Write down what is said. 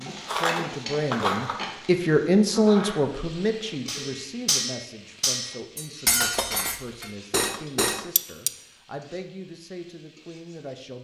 According to Brandon, if your insolence will permit you to receive a message from so insignificant a person as the King's sister, I beg you to say to the Queen that I shall